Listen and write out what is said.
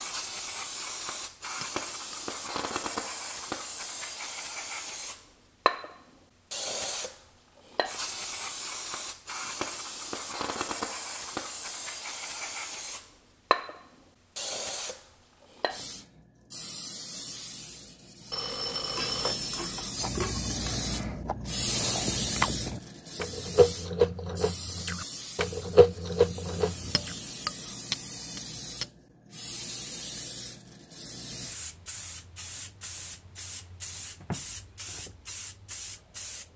(no speech)